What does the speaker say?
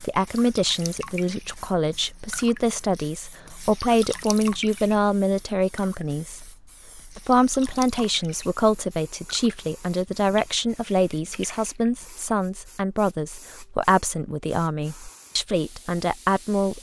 The academicians at the Little College pursued their studies or played at forming juvenile military companies. The farms and plantations were cultivated chiefly under the direction of ladies whose husbands, sons and brothers were absent with the army. The fleet under Admiral